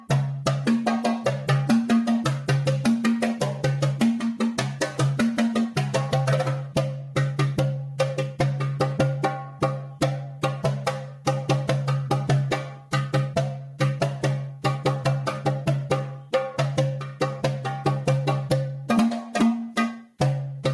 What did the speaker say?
(no speech)